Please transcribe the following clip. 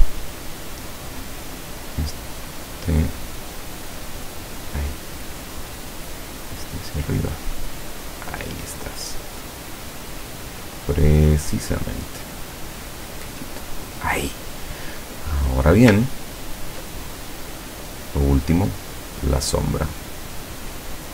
Hacia arriba. Ahí estás. Precisamente. Ahí. Ahora bien, lo último, la sombra.